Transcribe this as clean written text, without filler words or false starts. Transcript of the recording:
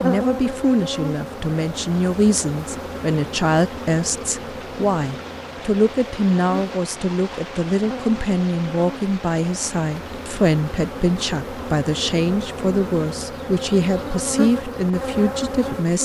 Never be foolish enough to mention your reasons when a child asks why. To look at him now was to look at the little companion walking by his side. Friend had been shocked by the change for the worse which he had perceived in the fugitive mess